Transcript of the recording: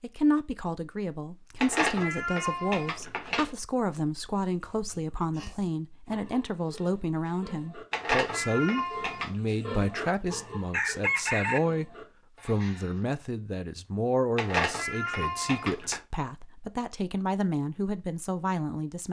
It cannot be called agreeable, consisting as it does of wolves, 50 of them squatting closely upon the plain, and at intervals loping around him. Port Salut, made by Trappist monks at Savoy, from their method that is more or less a trade secret. Path, but that taken by the man who had been so violently dismounted.